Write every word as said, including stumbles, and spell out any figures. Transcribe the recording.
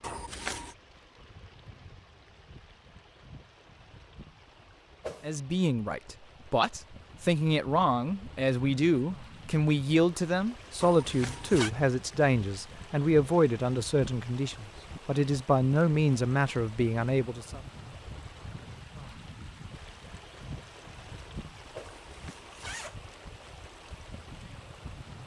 as being right. But, thinking it wrong, as we do, can we yield to them? Solitude, too, has its dangers, and we avoid it under certain conditions. But it is by no means a matter of being unable to suffer.